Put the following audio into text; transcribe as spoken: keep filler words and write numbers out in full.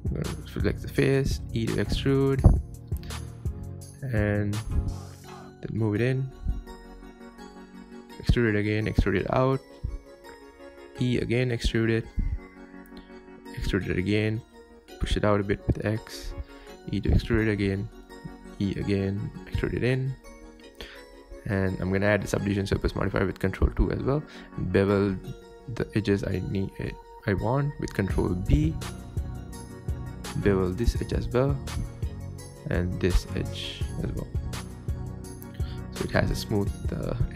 I'm going to select the face, E to extrude, and then move it in, extrude it again, extrude it out, E again, extrude it, extrude it again, push it out a bit with X, E to extrude it again, E again, extrude it in, and I'm going to add the subdivision surface modifier with control two as well, and bevel the edges I need I want with control B, bevel this edge as well, and this edge as well, so it has a smooth uh,